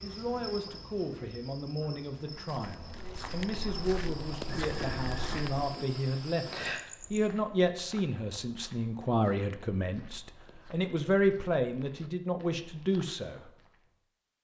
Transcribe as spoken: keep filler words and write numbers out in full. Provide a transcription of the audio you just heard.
His lawyer was to call for him on the morning of the trial, and Missus Woodward was to be at the house soon after he had left. He had not yet seen her since the inquiry had commenced, and it was very plain that he did not wish to do so.